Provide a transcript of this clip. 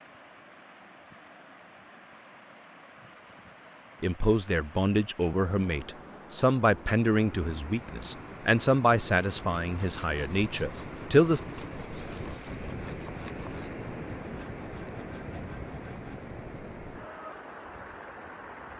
impose their bondage over her mate, some by pandering to his weakness, and some by satisfying his higher nature, till the